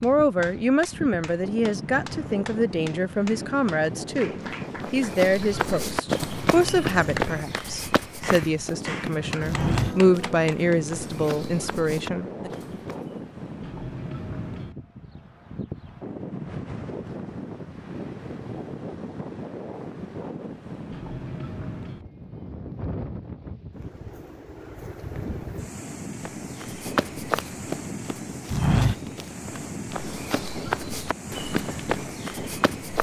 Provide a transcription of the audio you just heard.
Moreover, you must remember that he has got to think of the danger from his comrades, too. He's there at his post. Force of habit, perhaps, said the Assistant Commissioner, moved by an irresistible inspiration.